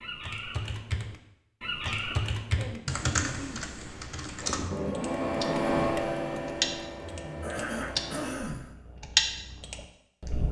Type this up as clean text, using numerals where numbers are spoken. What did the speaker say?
(no speech)